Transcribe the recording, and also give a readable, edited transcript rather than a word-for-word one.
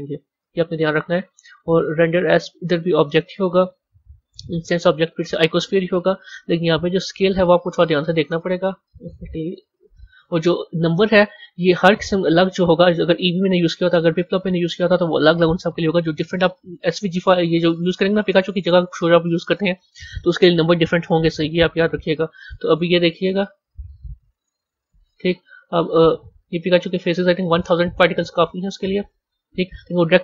ये आपने ध्यान रखना है। और रेंडर एज इधर भी ऑब्जेक्ट ही होगा, इंस्टेंस ऑब्जेक्ट फिर से आइकोस्फीयर ही होगा, लेकिन यहाँ पे जो स्केल है वो आपको थोड़ा ध्यान से देखना पड़ेगा। और जो नंबर है ये हर किस्म अलग जो होगा, अगर ईवी में यूज किया होता, अगर बिप्लब में यूज किया होता तो वो अलग अलग उन सब के लिए होगा। जो डिफरेंट आप एसवीजी ये जो यूज करेंगे ना पिकाचू की जगह शोर आप यूज करते हैं तो उसके लिए नंबर डिफरेंट होंगे, सही है आप याद रखिएगा। तो अभी ये देखिएगा, ठीक, अब ये पिकाचू के फेसेस आई थिंक 1000 पार्टिकल्स काफी है उसके लिए, ठीक।